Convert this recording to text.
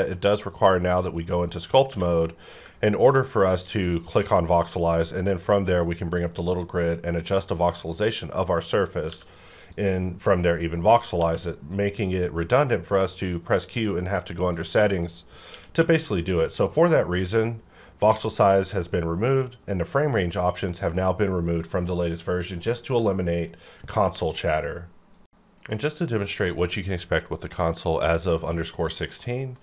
It does require now that we go into sculpt mode in order for us to click on voxelize, and then from there we can bring up the little grid and adjust the voxelization of our surface, and from there even voxelize it, making it redundant for us to press Q and have to go under settings to basically do it. So for that reason, voxel size has been removed and the frame range options have now been removed from the latest version just to eliminate console chatter. And just to demonstrate what you can expect with the console as of _16,